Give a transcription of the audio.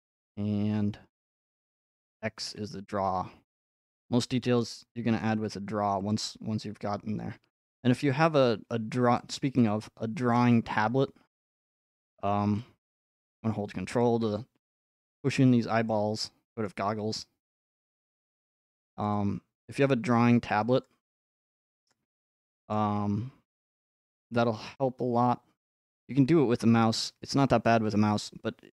and X is the draw. Most details you're going to add with a draw once you've gotten there. And if you have a speaking of a drawing tablet, I'm going to hold Control to push in these eyeballs, sort of goggles. If you have a drawing tablet, that'll help a lot. You can do it with a mouse. It's not that bad with a mouse, but